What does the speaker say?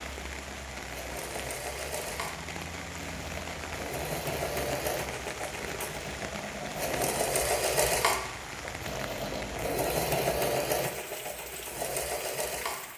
(no speech)